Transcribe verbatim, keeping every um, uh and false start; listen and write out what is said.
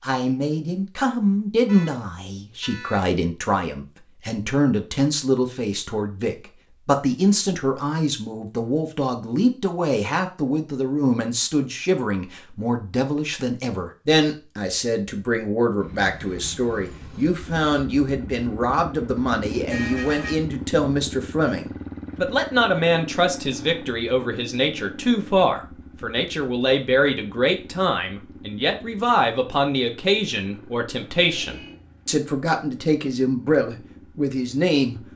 "I made him come, didn't I?" she cried in triumph, and turned a tense little face toward Vic. But the instant her eyes moved the wolf dog leaped away half the width of the room and stood shivering, more devilish than ever. "Then," I said, to bring Wardrop back to his story, "you found you had been robbed of the money, and you went in to tell Mister Fleming." But let not a man trust his victory over his nature too far, for nature will lay buried a great time, and yet revive upon the occasion or temptation. "Had forgotten to take his umbrella with his name